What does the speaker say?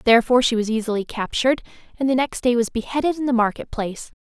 Therefore, she was easily captured, and the next day was beheaded in the marketplace.